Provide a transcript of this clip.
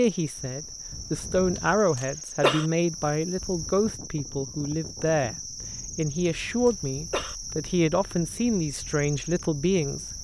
He said the stone arrowheads had been made by little ghost people who lived there, and he assured me that he had often seen these strange little beings